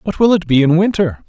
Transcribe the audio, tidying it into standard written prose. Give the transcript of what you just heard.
What will it be in winter?